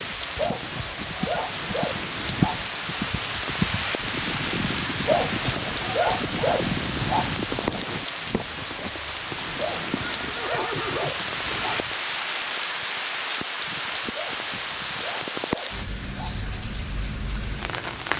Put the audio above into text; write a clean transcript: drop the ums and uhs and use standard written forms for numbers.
(no speech)